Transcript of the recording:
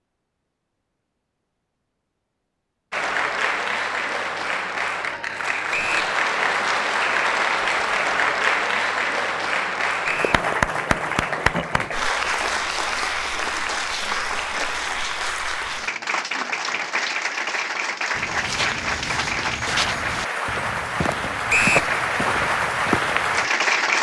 (no speech)